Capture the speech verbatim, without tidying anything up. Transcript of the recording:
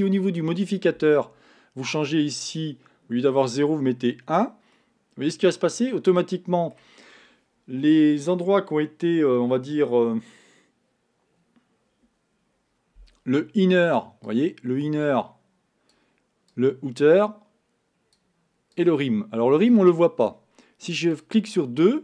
Au niveau du modificateur, vous changez ici, au lieu d'avoir zéro, vous mettez un. Vous voyez ce qui va se passer? Automatiquement, les endroits qui ont été, euh, on va dire, euh, le inner, vous voyez, le inner, le outer et le rim. Alors le rim, on ne le voit pas. Si je clique sur deux,